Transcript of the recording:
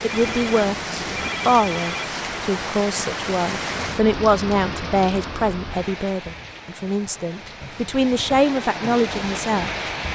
It would be far worse, to have caused such woe, than it was now to bear his present heavy burden. For an instant, between the shame of acknowledging herself